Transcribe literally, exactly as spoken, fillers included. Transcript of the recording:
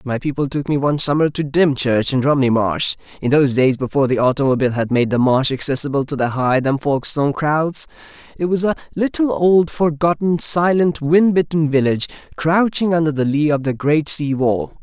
My people took me one summer to Dymchurch in Romney Marsh. In those days before the automobile had made the marsh accessible to the Hythe and Folkestone crowds, it was a little old, forgotten, silent, wind-bitten village crouching under the lee of the great sea wall.